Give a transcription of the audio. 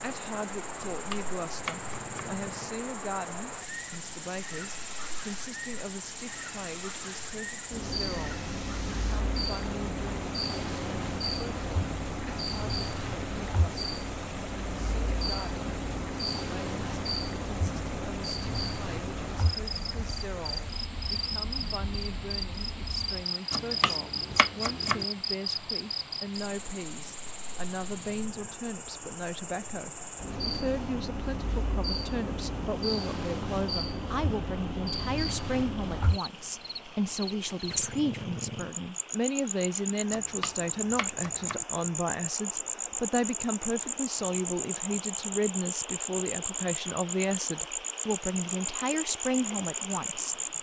At Hardwick Court, near Gloucester, I have seen a garden, Mr. Baker's, consisting of a stiff clay which was perfectly sterile, accompanied by mere green upholstery and fruit vine, at Hardwick Court, near Gloucester. I have seen a garden, Mr. Baker's, consisting of a stiff clay which was perfectly sterile, become by mere burning extremely fertile. One field bears wheat and no peas, another beans or turnips, but no tobacco. A third gives a plentiful crop of turnips, but will not bear clover. I will bring the entire spring home at once, and so we shall be freed from this burden. Many of these in their natural state are not acted on by acids, but they become perfectly soluble if heated to redness before the application of the acid. I will bring the entire spring home at once,